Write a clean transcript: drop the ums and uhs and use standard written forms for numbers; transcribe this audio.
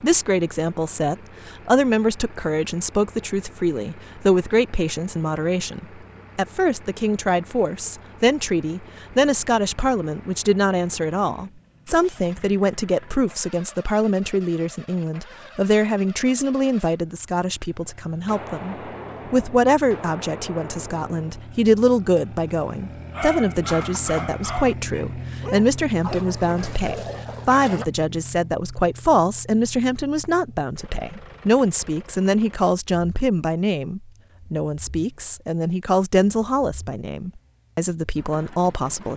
This great example set, other members took courage and spoke the truth freely, though with great patience and moderation. At first the king tried force, then treaty, then a Scottish Parliament which did not answer at all. Some think that he went to get proofs against the parliamentary leaders in England of their having treasonably invited the Scottish people to come and help them. With whatever object he went to Scotland, he did little good by going. 7 of the judges said that was quite true, and Mr. Hampden was bound to pay. 5 of the judges said that was quite false, and Mr. Hampden was not bound to pay. No one speaks, and then he calls John Pym by name. No one speaks, and then he calls Denzil Hollis by name. Eyes of the people on all possible